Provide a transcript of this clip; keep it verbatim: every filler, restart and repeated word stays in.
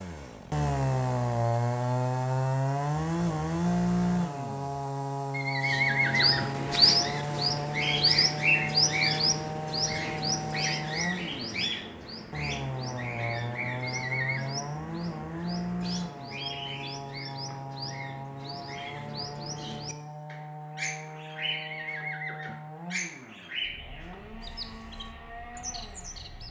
(no speech)